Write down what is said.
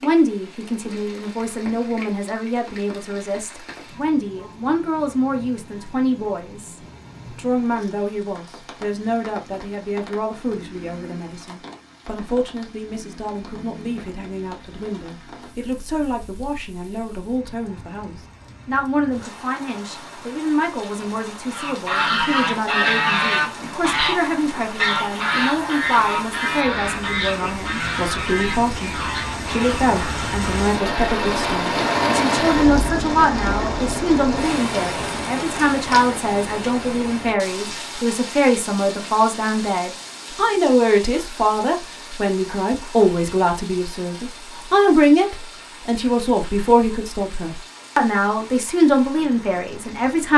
Wendy, he continued in a voice that no woman has ever yet been able to resist. Wendy, one girl is more use than 20 boys. Strong man though he was, there's no doubt that he had behaved rather foolishly over the medicine. But unfortunately Mrs. Darling could not leave it hanging out the window. It looked so like the washing and lowered the whole tone of the house. Not one of them could find Hinch, but even Michael wasn't worthy too suitable, and Peter did not engage in deed. Of course, Peter had been pregnant with them, and none of them fly unless the fairy does something good on him. Was it really possible? She looked out, and the night was peppered with snow. The two children know such a lot now, they soon don't believe in fairies. Every time a child says, I don't believe in fairies, there's a fairy somewhere that falls down dead. I know where it is, Father, Wendy cried, always glad to be of service. I'll bring it. And she was off before he could stop her. Now, they soon don't believe in fairies, and every time